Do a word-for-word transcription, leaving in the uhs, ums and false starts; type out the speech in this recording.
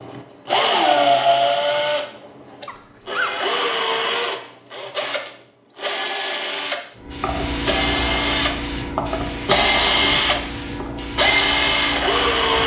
(no speech)